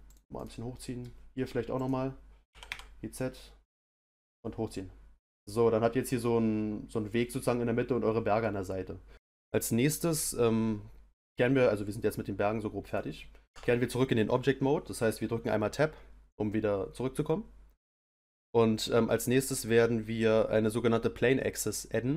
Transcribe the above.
Mal ein bisschen hochziehen. Hier vielleicht auch nochmal. GZ. Und hochziehen. So, dann habt ihr jetzt hier so einen Weg sozusagen in der Mitte und eure Berge an der Seite. Als nächstes kehren wir, also wir sind jetzt mit den Bergen so grob fertig, kehren wir zurück in den Object Mode. Das heißt, wir drücken einmal Tab, um wieder zurückzukommen. Und als nächstes werden wir eine sogenannte Plane Axis adden.